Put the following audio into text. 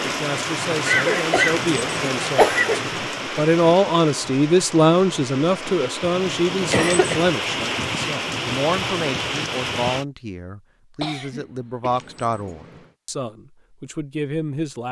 If Master says so, then so be it, then Socrates. But in all honesty, this lounge is enough to astonish even someone Flemish like myself. For more information or to volunteer, please visit LibriVox.org. Son, which would give him his last